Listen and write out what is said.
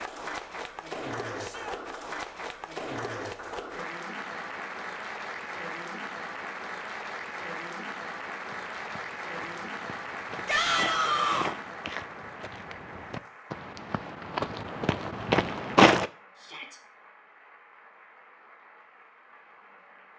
(no speech)